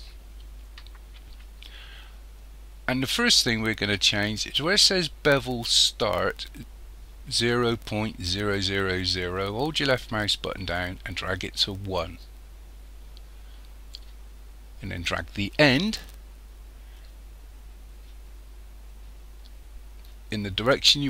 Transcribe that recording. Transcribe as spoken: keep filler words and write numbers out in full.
And the first thing we're going to change is where it says bevel start zero point zero zero zero. Hold your left mouse button down and drag it to one. And then drag the end in the direction you